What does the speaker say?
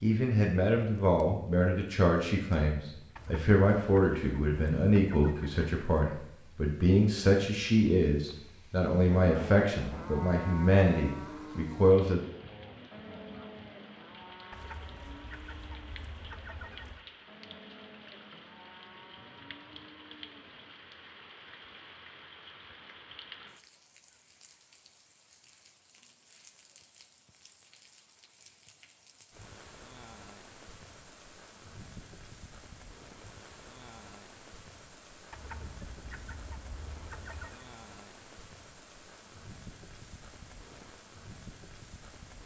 Even had Madame Duval mounted the charge she claims, I fear my fortitude would have been unequal to such a part. But being such as she is, not only my affection, but my humanity recoils at